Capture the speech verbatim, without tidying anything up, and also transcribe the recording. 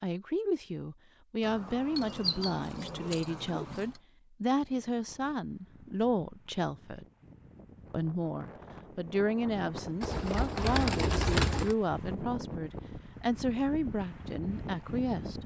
I agree with you. We are very much obliged to Lady Chelford. That is her son, Lord Chelford,' and more. But during an absence Mark Wylder's suit grew up and prospered, and Sir Harry Bracton acquiesced.